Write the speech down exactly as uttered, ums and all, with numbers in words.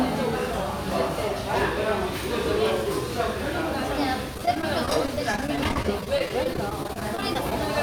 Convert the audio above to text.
(no speech)